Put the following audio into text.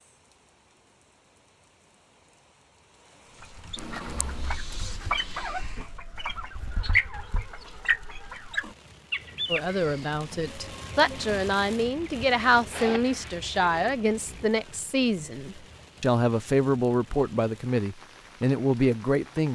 Or other about it. Fletcher and I mean to get a house in Leicestershire against the next season. Shall have a favorable report by the committee, and it will be a great thing